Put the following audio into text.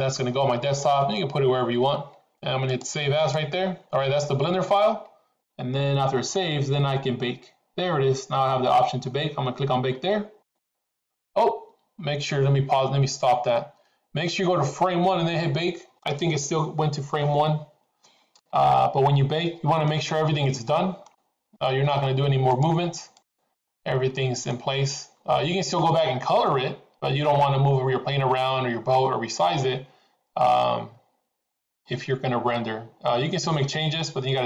That's going to go on my desktop. You can put it wherever you want. And I'm going to hit save as right there. All right, that's the Blender file. And then after it saves, then I can bake. There it is. Now I have the option to bake. I'm going to click on bake there. Oh, make sure, let me pause, let me stop that. Make sure you go to frame 1 and then hit bake. I think it still went to frame 1. But when you bake, you want to make sure everything is done. You're not going to do any more movements. Everything's in place. You can still go back and color it, but you don't want to move your plane around or your boat or resize it if you're going to render. You can still make changes, but then you got to